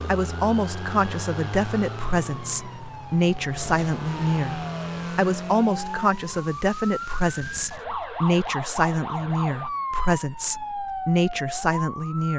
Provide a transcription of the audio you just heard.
I was almost conscious of a definite presence, nature silently near. I was almost conscious of a definite presence, nature silently near, presence, nature silently near.